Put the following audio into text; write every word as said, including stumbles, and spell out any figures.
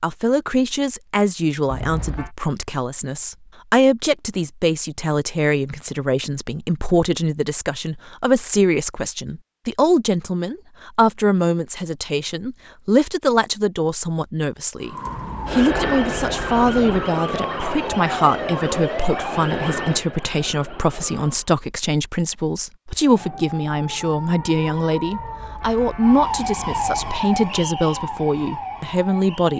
Our fellow creatures, as usual, I answered with prompt callousness. I object to these base utilitarian considerations being imported into the discussion of a serious question. The old gentleman, after a moment's hesitation, lifted the latch of the door somewhat nervously. He looked at me with such fatherly regard that it pricked my heart ever to have poked fun at his interpretation of prophecy on stock exchange principles. But you will forgive me, I am sure, my dear young lady. I ought not to dismiss such painted Jezebels before you. The heavenly body